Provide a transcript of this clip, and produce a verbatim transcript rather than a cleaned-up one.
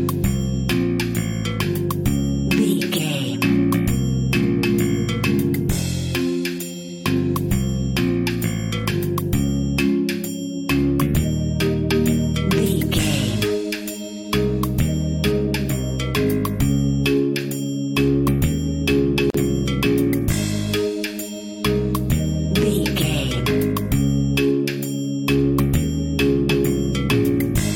(no speech)